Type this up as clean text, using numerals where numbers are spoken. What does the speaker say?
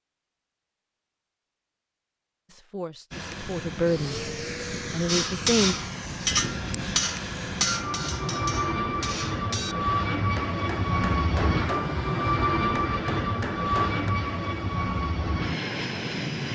Forced to support a burden, and it is the same.